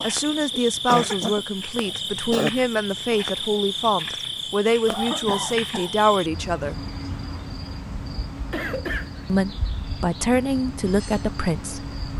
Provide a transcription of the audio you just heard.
As soon as the espousals were complete between him and the faith at Holy Font, where they with mutual safety dowered each other. By turning to look at the prince,